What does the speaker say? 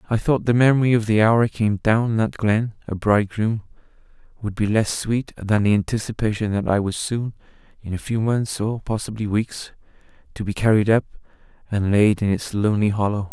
I thought the memory of the hour I came down that glen, a bridegroom, would be less sweet than the anticipation that I was soon, in a few months or possibly weeks, to be carried up and laid in its lonely hollow.